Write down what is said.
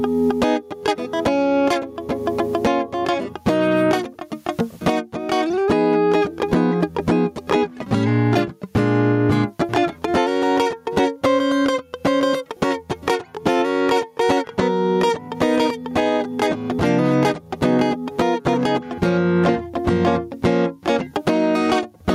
(no speech)